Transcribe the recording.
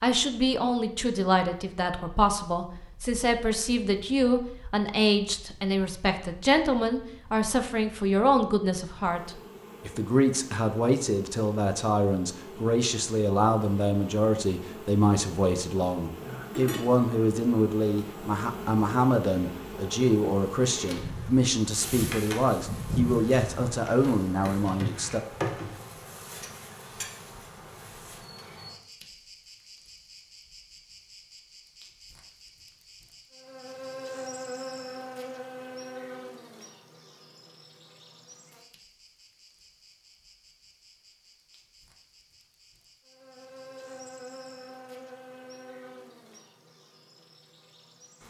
I should be only too delighted if that were possible, since I perceive that you, an aged and a respected gentleman, are suffering for your own goodness of heart. If the Greeks had waited till their tyrants graciously allowed them their majority, they might have waited long. Give one who is inwardly a Mohammedan, a Jew or a Christian, permission to speak what he likes, he will yet utter only narrow-minded stuff.